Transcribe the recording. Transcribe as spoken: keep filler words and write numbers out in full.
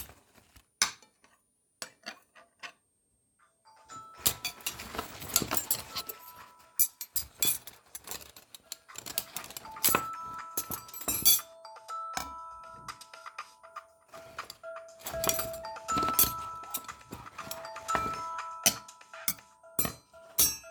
(no speech)